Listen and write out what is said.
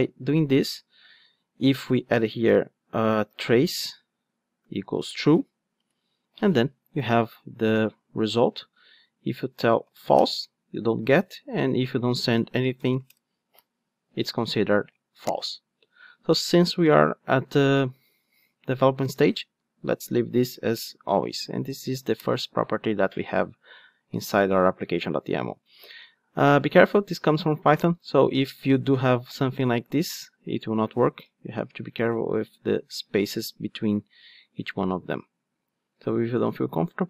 doing this, if we add here trace equals true, and then you have the result. If you tell false, you don't get, and if you don't send anything, it's considered false. So since we are at the development stage, let's leave this as always, and this is the first property that we have inside our application.yaml. Be careful, this comes from Python, so if you do have something like this, it will not work. You have to be careful with the spaces between each one of them. So if you don't feel comfortable,